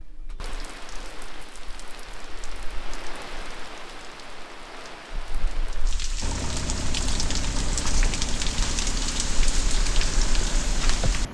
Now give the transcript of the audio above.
(no speech)